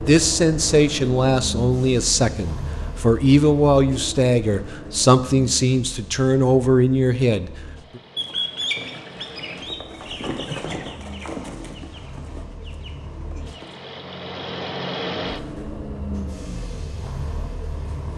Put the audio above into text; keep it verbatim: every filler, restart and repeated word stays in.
This sensation lasts only a second, for even while you stagger, something seems to turn over in your head.